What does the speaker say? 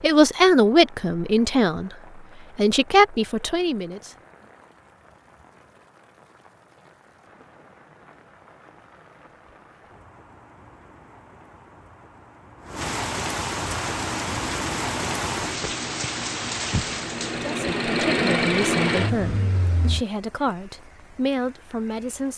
It was Anna Whitcomb in town, and she kept me for 20 minutes. Doesn't particularly resemble her. She had a card, mailed from Madison